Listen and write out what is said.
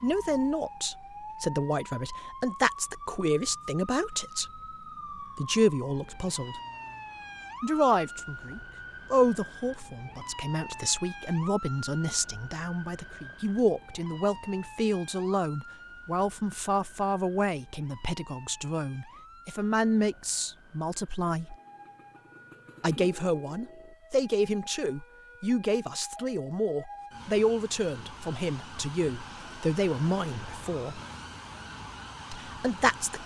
"No, they're not," said the White Rabbit, "and that's the queerest thing about it." The jury all looked puzzled. "Derived from Greek? Oh, the hawthorn buds came out this week, and robins are nesting down by the creek." He walked in the welcoming fields alone, while from far, far away came the pedagogue's drone. "If a man makes multiply." I gave her 1, they gave him 2, you gave us 3 or more. They all returned from him to you, though they were mine before. And that's the